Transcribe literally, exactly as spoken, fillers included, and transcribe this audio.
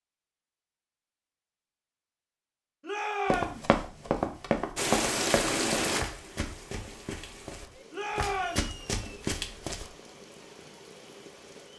(no speech)